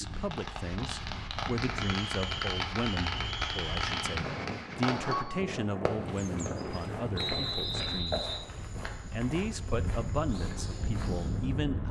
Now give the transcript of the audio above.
public things were the dreams of old women, or I should say, the interpretation of old women upon other people's dreams. And these put abundance of people even